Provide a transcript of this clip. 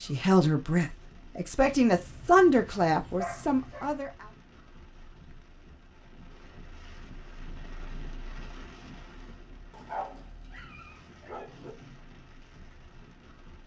She held her breath, expecting a thunderclap or some other.